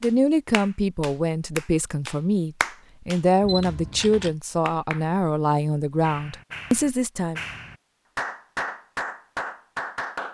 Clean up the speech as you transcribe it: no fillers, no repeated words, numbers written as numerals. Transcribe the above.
The newly come people went to the piskun for meat, and there one of the children saw an arrow lying on the ground. This is this time.